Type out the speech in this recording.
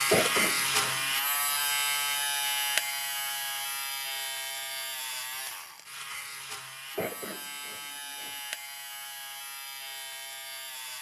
(no speech)